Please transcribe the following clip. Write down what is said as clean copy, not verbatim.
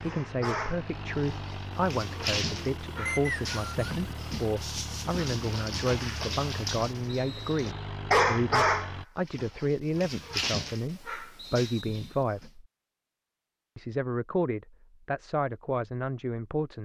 he can say with perfect truth, I once carried the bitch at the force as my second, or I remember when I drove into the bunker guarding the 8th green, or even I did a 3 at the 11th this afternoon, bogey being 5. This is ever recorded, that side acquires an undue importance.